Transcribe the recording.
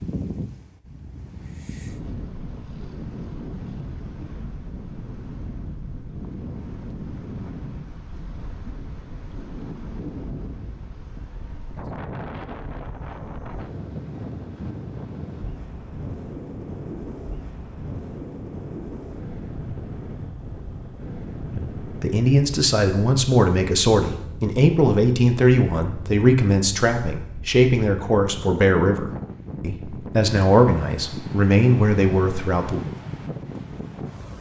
The Indians decided once more to make a sortie. In April of 1831, they recommenced trapping, shaping their course for Bear River. As now organized, remained where they were throughout the war.